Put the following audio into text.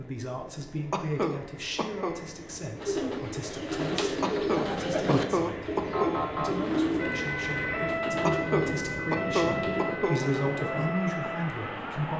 of these arts as being created out of sheer artistic sense, artistic taste, and artistic insight, and to notice reflection showing every tangible artistic creation is the result of unusual handwork